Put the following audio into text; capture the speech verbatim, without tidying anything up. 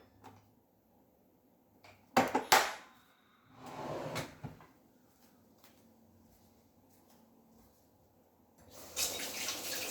(no speech)